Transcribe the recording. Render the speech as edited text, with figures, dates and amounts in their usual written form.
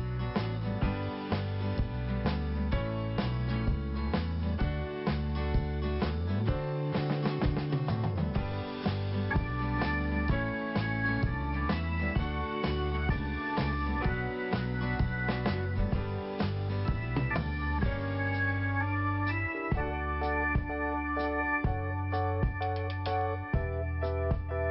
(no speech)